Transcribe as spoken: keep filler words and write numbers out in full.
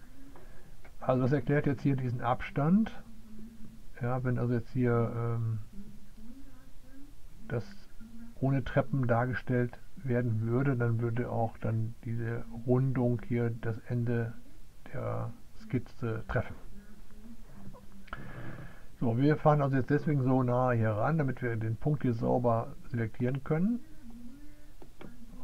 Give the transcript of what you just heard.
Also das erklärt jetzt hier diesen Abstand. Ja, wenn also jetzt hier ähm, das ohne Treppen dargestellt werden würde, dann würde auch dann diese Rundung hier das Ende der Skizze treffen. So, wir fahren also jetzt deswegen so nah hier ran, damit wir den Punkt hier sauber selektieren können.